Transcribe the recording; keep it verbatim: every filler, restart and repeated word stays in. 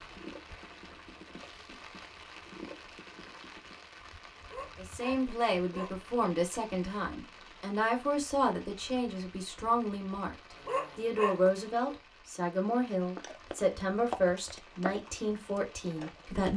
The same play would be performed a second time, and I foresaw that the changes would be strongly marked. Theodore Roosevelt, Sagamore Hill, September first, nineteen fourteen. That